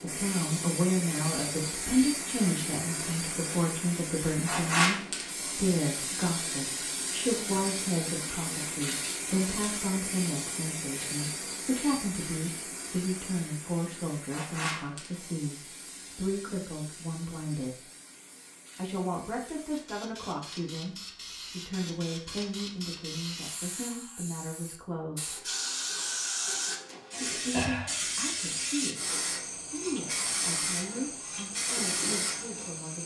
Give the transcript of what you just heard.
The town, aware now of the stupendous change that would take the fortunes of the Burton family, dared, gossip, shook wise heads of prophecy, then passed on to the next sensation, which happened to be the return of 4 soldiers from across the sea, 3 crippled, 1 blinded. "I shall want breakfast at 7 o'clock, Susan." He turned away, plainly indicating that for him the matter was closed. I could see it. See it, I tell you.